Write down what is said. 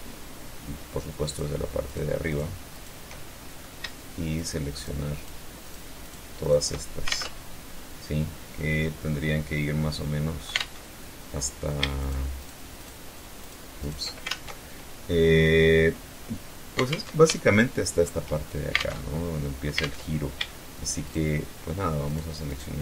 por supuesto desde la parte de arriba, y seleccionar todas estas, ¿sí? Que tendrían que ir más o menos hasta pues es básicamente hasta esta parte de acá, ¿no? Donde empieza el giro. Así que pues nada, vamos a seleccionar